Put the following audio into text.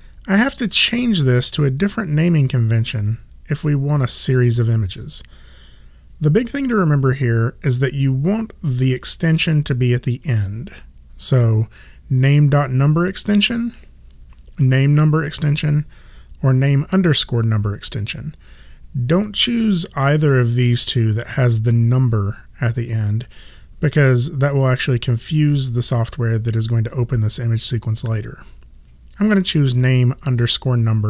I have to change this to a different naming convention if we want a series of images. The big thing to remember here is that you want the extension to be at the end. So name.number extension, name number extension, or name underscore number extension. Don't choose either of these two that has the number at the end, because that will actually confuse the software that is going to open this image sequence later. I'm going to choose name underscore number